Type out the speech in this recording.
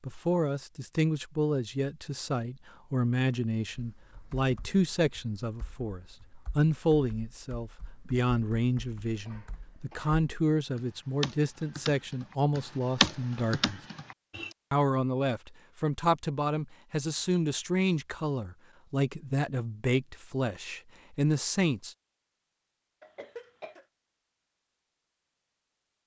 Before us, distinguishable as yet to sight or imagination, lie two sections of a forest, unfolding itself beyond range of vision, the contours of its more distant section almost lost in darkness. The tower on the left, from top to bottom, has assumed a strange color, like that of baked flesh, and the saints